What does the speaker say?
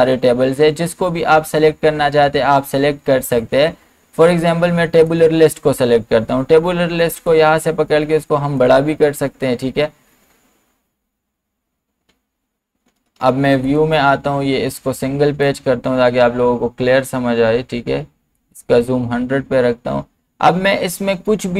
सारे टेबल्स है, जिसको भी आप सेलेक्ट करना चाहते हैं आप सेलेक्ट कर सकते हैं। फॉर एग्जांपल मैं टेबुलर लिस्ट को सेलेक्ट करता हूँ। टेबुलर लिस्ट को यहाँ से पकड़ के इसको हम बड़ा भी कर सकते हैं, ठीक है। अब मैं व्यू में आता हूँ, ये इसको सिंगल पेज करता हूँ ताकि आप लोगों को क्लियर समझ आए, ठीक है। इसका जूम 100 पे रखता हूँ। अब मैं इसमें कुछ भी